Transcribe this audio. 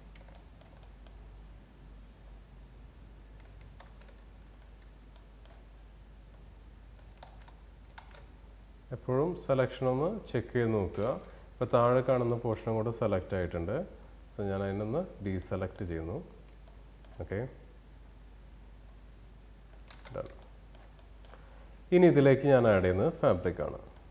എപ്പോഴും സെലക്ഷൻ ഒന്ന് ചെക്ക് ചെയ്ത് നോക്കുക. ഇപ്പോൾ താഴെ കാണുന്ന പോർഷൻ കൂടെ സെലക്ട് ആയിട്ടുണ്ട്. സോ ഞാൻ അതിനൊന്ന് ഡീസെലക്ട് ചെയ്യുന്നു. ഓക്കെ, ഇനി ഇതിലേക്ക് ഞാൻ ആഡ് ചെയ്യുന്നത് ഫാബ്രിക് ആണ്.